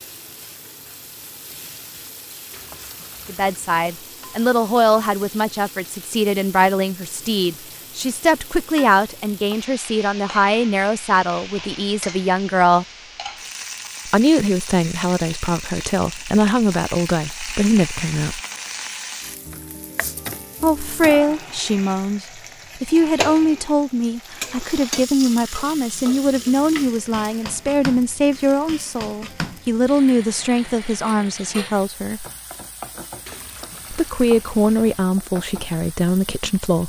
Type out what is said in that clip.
The bedside, and little Hoyle had with much effort succeeded in bridling her steed. She stepped quickly out and gained her seat on the high, narrow saddle with the ease of a young girl. I knew that he was staying at Halliday's private hotel, and I hung about all day, but he never came out. "Oh, Frale," she moaned, "if you had only told me, I could have given you my promise, and you would have known he was lying and spared him and saved your own soul." He little knew the strength of his arms as he held her. The queer, cornery armful she carried down on the kitchen floor